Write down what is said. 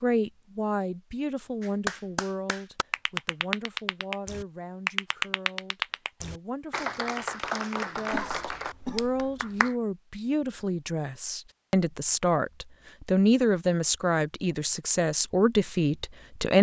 great, wide, beautiful, wonderful world, with the wonderful water round you curled, and the wonderful grass upon your breast. World, you are beautifully dressed. And at the start, though neither of them ascribed either success or defeat to